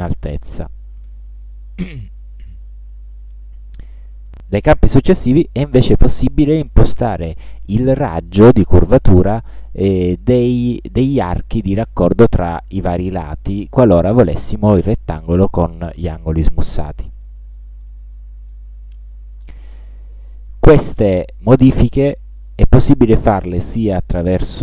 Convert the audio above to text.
altezza. Dai campi successivi è invece possibile impostare il raggio di curvatura degli archi di raccordo tra i vari lati, qualora volessimo il rettangolo con gli angoli smussati. Queste modifiche è possibile farle sia attraverso